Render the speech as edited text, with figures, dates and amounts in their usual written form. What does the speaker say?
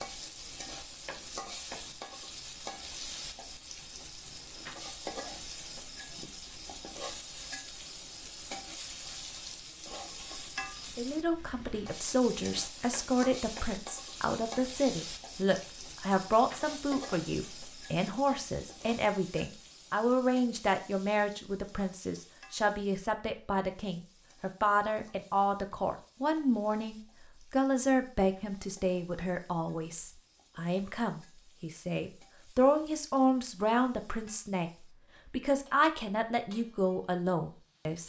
A little company of soldiers escorted the prince out of the city. "Look, I have brought some food for you, and horses, and everything. I will arrange that your marriage with the princess shall be accepted by the king, her father, and all the court." One morning Gulizar begged him to stay with her always. "I am come," he said, throwing his arms round the prince's neck, "because I cannot let you go alone.